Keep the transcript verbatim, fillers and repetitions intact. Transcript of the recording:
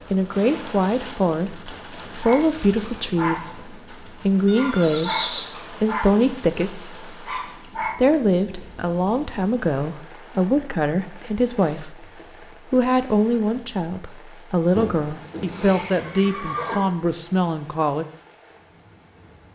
In a great wide forest, full of beautiful trees, in green glades, in thorny thickets, there lived, a long time ago, a woodcutter and his wife, who had only one child, a little girl. He felt that deep and somber melancholy